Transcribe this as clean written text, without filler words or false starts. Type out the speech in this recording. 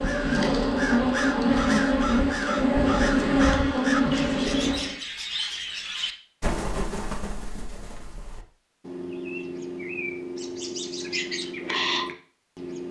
(no speech)